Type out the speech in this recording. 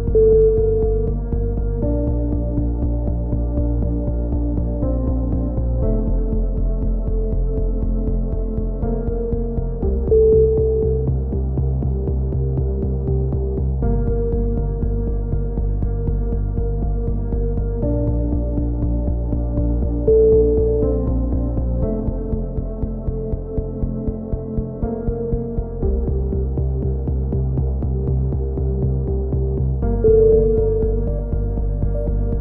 (no speech)